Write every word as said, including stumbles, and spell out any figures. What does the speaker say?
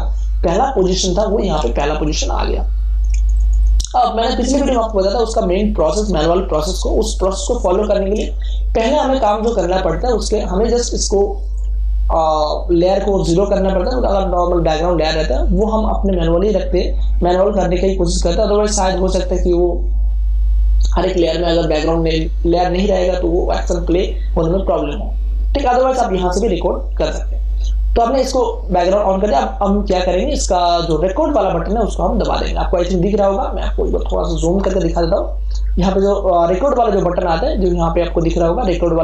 पहला पोजीशन था वो यहाँ पे पहला पोजीशन आ गया। अब मैंने पिछले वीडियो में आपको बताया था उसका मेन प्रोसेस, मैनुअल प्रोसेस को, उस प्रोसेस को फॉलो करने के लिए पहले हमें काम जो करना पड़ता है उसके हमें जस्ट इसको लेयर को जीरो करना पड़ता है। अगर नॉर्मल बैकग्राउंड लेयर रहता है वो हम अपने मैनुअली रखते हैं, मैनुअल करने की कोशिश करते हैं। अदरवाइज शायद हो सकता है कि वो हर एक लेयर में अगर बैकग्राउंड लेयर नहीं रहेगा तो वो एक्शन प्ले होने में प्रॉब्लम हो, ठीक। अदरवाइज आप यहाँ से भी रिकॉर्ड कर सकते हैं। तो आपने इसको बैकग्राउंड ऑन कर दिया। अब हम क्या करेंगे, इसका जो रिकॉर्ड वाला बटन है उसको हम दबा देंगे। आपको आई थिंक दिख रहा होगा, मैं आपको थोड़ा सा जूम करके दिखा देता हूँ। यहाँ पे जो रिकॉर्ड वाला जो बटन आता है, जो यहाँ पे आपको दिख रहा होगा रिकॉर्ड